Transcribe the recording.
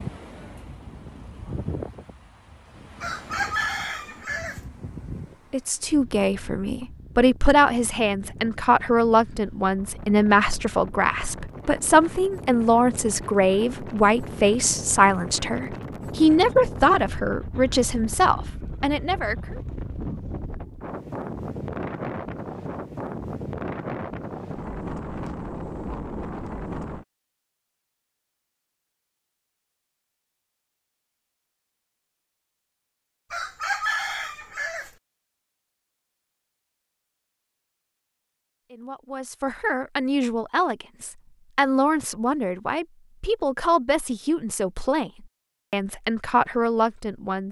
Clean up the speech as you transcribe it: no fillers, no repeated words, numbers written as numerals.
It's too gay for me. But he put out his hands and caught her reluctant ones in a masterful grasp. But something in Lawrence's grave, white face silenced her. He never thought of her rich as himself, and it never occurred. In what was for her unusual elegance, and Lawrence wondered why people called Bessie Houghton so plain, and caught her reluctant ones